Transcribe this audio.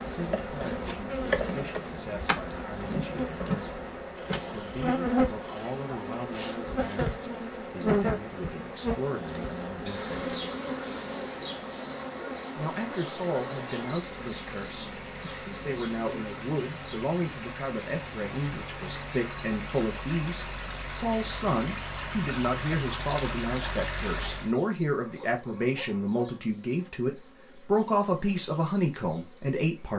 sufficient to satisfy the harmonious principle. The being of all of the wild animals of Africa is endowed with an extraordinary amount of insight. Now after Saul had denounced this curse, since they were now in a wood belonging to the tribe of Ephraim, which was thick and full of thieves, Saul's son, he did not hear his father denounce that curse, nor hear of the approbation the multitude gave to it, broke off a piece of a honeycomb and ate part